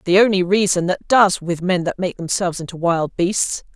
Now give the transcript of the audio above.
The only reason that does with men that make themselves into wild beasts